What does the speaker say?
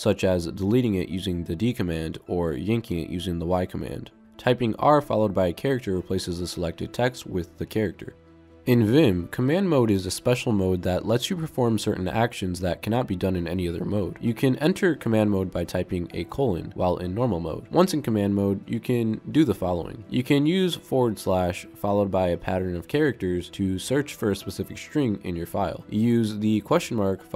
such as deleting it using the D command or yanking it using the Y command. Typing R followed by a character replaces the selected text with the character. In Vim, command mode is a special mode that lets you perform certain actions that cannot be done in any other mode. You can enter command mode by typing a : while in normal mode. Once in command mode, you can do the following. You can use / followed by a pattern of characters to search for a specific string in your file. You use the ?